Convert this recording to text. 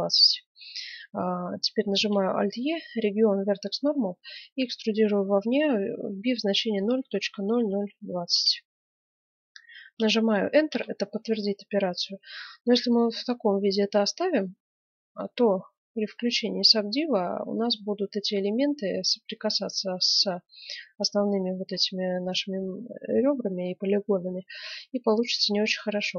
20. Теперь нажимаю Alt-E, регион Vertex Normal и экструдирую вовне, вбив значение 0.0020. Нажимаю Enter, это подтвердить операцию. Но если мы в таком виде это оставим, то при включении Subdiv у нас будут эти элементы соприкасаться с основными вот этими нашими ребрами и полигонами, и получится не очень хорошо.